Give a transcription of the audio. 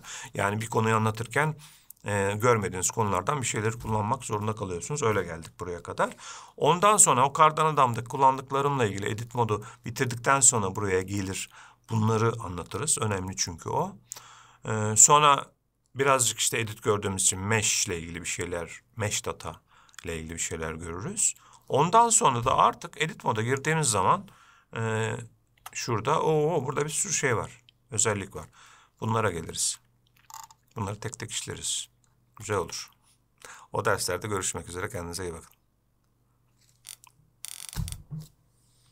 Yani bir konuyu anlatırken görmediğiniz konulardan bir şeyleri kullanmak zorunda kalıyorsunuz. Öyle geldik buraya kadar. Ondan sonra o Kardan Adam'da kullandıklarımla ilgili edit modu bitirdikten sonra buraya gelir. Bunları anlatırız. Önemli çünkü o. Sonra birazcık işte edit gördüğümüz için mesh ile ilgili bir şeyler, mesh data ile ilgili bir şeyler görürüz. Ondan sonra da artık edit moda girdiğimiz zaman şurada burada bir sürü şey var. Özellik var. Bunlara geliriz. Bunları tek tek işleriz. Güzel olur. O derslerde görüşmek üzere. Kendinize iyi bakın.